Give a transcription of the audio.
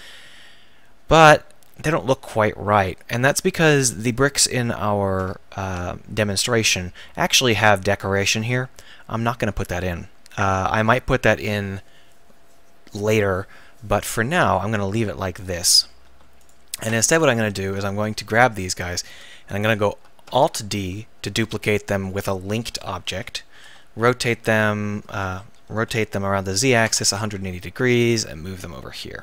but they don't look quite right, and that's because the bricks in our demonstration actually have decoration here. I'm not going to put that in. I might put that in later, but for now I'm going to leave it like this. And instead what I'm going to do is I'm going to grab these guys and I'm going to go Alt-D to duplicate them with a linked object, rotate them around the Z-axis 180 degrees, and move them over here.